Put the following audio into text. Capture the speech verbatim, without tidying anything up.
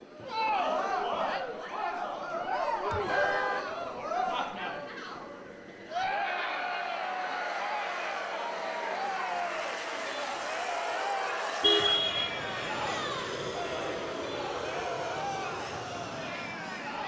(no speech)